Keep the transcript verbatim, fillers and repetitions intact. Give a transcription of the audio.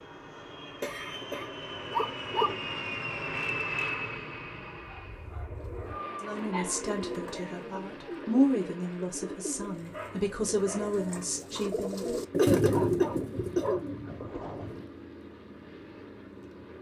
Loneliness stabbed them to her heart, more even than the loss of her son, and because there was no one else, she had been...